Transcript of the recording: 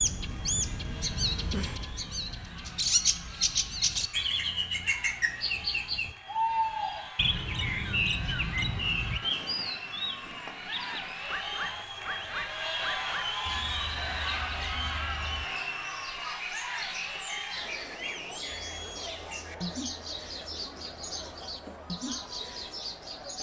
(no speech)